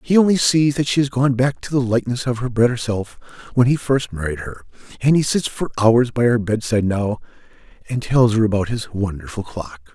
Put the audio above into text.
He only sees that she has gone back to the likeness of her better self when he first married her, and he sits for hours by her bedside now and tells her about his wonderful clock.